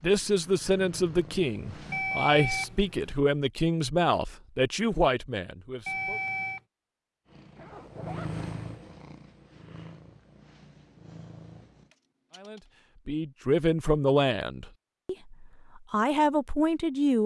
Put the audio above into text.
This is the sentence of the king. I speak it, who am the king's mouth, that you, white man, who have spoken, be driven from the land. I have appointed you